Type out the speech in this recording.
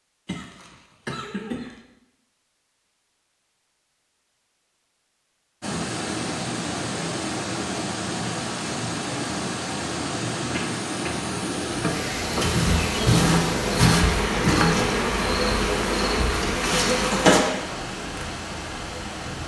(no speech)